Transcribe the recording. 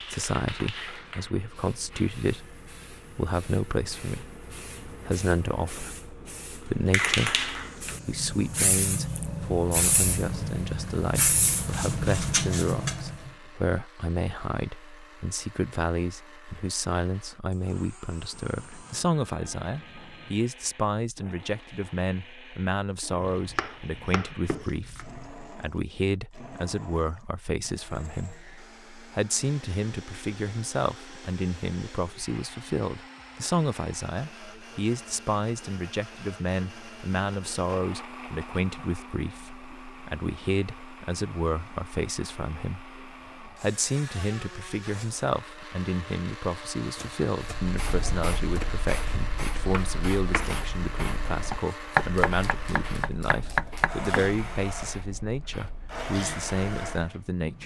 Society, as we have constituted it, will have no place for me, has none to offer. But nature, whose sweet rains fall on unjust and just alike, will have clefts in the rocks, where I may hide, in secret valleys, in whose silence I may weep undisturbed. The Song of Isaiah. He is despised and rejected of men, a man of sorrows and acquainted with grief. And we hid, as it were, our faces from him. Had seemed to him to prefigure himself, and in him the prophecy was fulfilled. The Song of Isaiah. He is despised and rejected of men, a man of sorrows and acquainted with grief. And we hid, as it were, our faces from him. Had seemed to him to prefigure himself, and in him the prophecy was fulfilled. In a personality with perfection, which forms the real distinction between the classical and romantic movement in life, but the very basis of his nature, who is the same as that of the nature